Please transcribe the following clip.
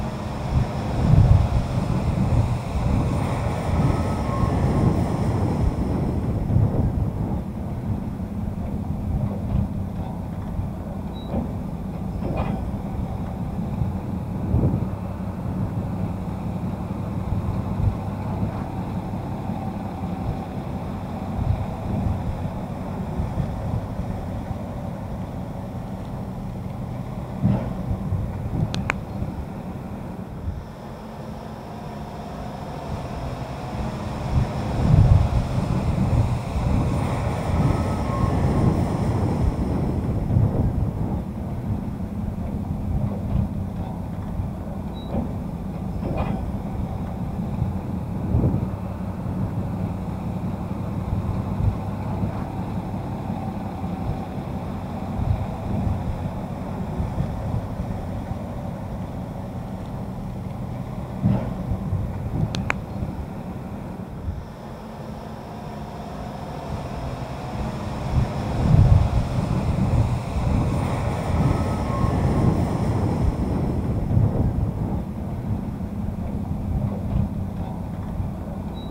(no speech)